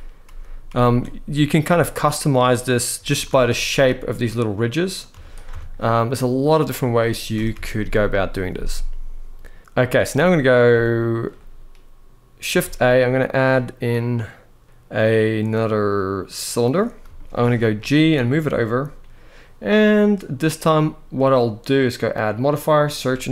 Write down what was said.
You can kind of customize this just by the shape of these little ridges. There's a lot of different ways you could go about doing this. Okay, so now I'm going to go Shift A. I'm going to add in another cylinder. I'm going to go G and move it over. And this time what I'll do is go add modifier, search